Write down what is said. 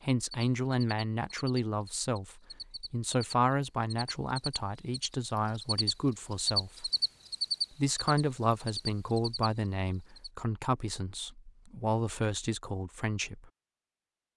Hence angel and man naturally love self, insofar as by natural appetite each desires what is good for self. This kind of love has been called by the name concupiscence, while the first is called friendship.